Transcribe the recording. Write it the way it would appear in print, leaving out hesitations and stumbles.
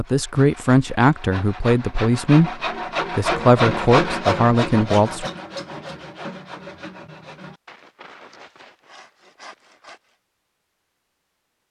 This great French actor who played the policeman, this clever corpse, the harlequin waltz.